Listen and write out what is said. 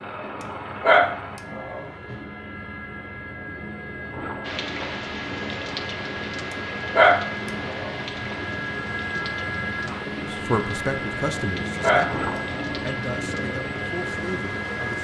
For prospective customers, and thus become full flavor.